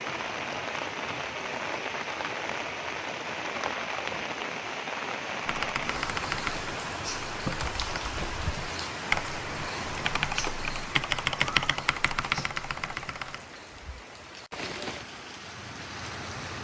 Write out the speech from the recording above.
(no speech)